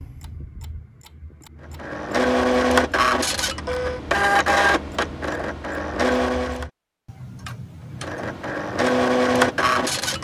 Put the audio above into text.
(no speech)